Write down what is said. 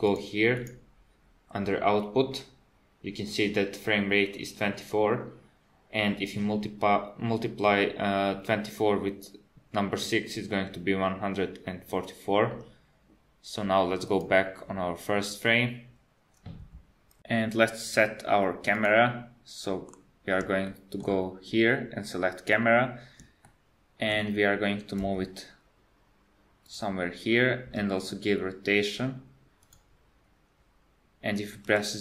go here under output, you can see that frame rate is 24, and if you multiply 24 with number 6, it's going to be 144. So now let's go back on our first frame and let's set our camera. So we are going to go here and select camera, and we are going to move it somewhere here and also give rotation. And if you press